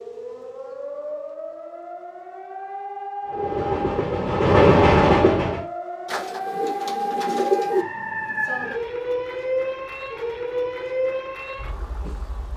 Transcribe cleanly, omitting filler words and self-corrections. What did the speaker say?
(no speech)